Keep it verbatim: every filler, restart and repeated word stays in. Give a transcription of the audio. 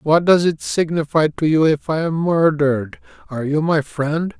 What does it signify to you if I am murdered? Are you my friend?